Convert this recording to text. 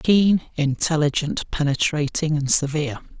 keen, intelligent, penetrating and severe.